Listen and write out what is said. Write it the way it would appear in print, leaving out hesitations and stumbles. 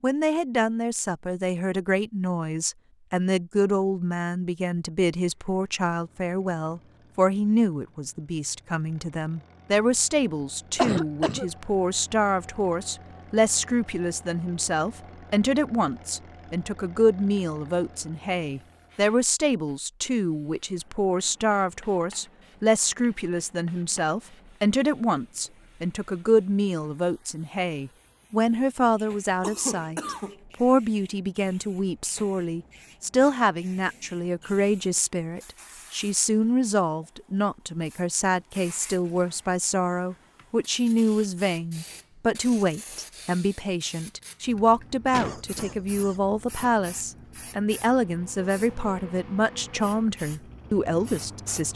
When they had done their supper, they heard a great noise, and the good old man began to bid his poor child farewell, for he knew it was the beast coming to them. There were stables, too, which his poor starved horse, less scrupulous than himself, entered at once, and took a good meal of oats and hay. There were stables, too, which his poor starved horse, less scrupulous than himself, entered at once, and took a good meal of oats and hay. When her father was out of sight, poor Beauty began to weep sorely. Still having naturally a courageous spirit, she soon resolved not to make her sad case still worse by sorrow, which she knew was vain, but to wait and be patient. She walked about to take a view of all the palace, and the elegance of every part of it much charmed her. 2 eldest sisters